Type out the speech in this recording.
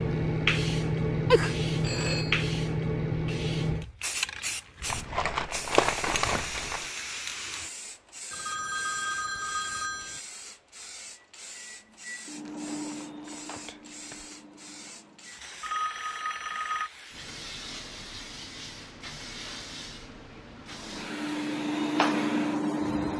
(no speech)